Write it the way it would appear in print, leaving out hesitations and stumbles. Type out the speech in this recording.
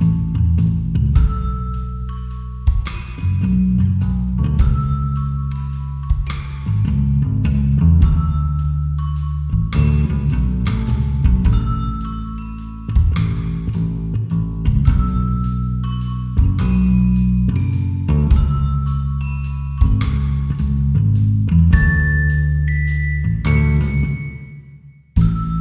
(no speech)